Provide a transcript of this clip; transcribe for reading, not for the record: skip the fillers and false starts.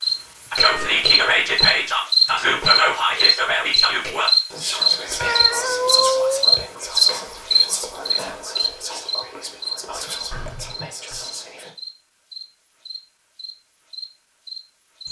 Totally curated page on a super low high history YouTube world.